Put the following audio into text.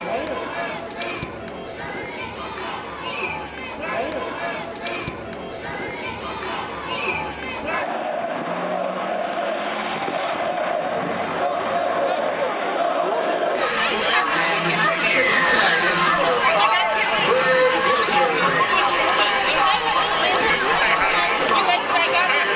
(no speech)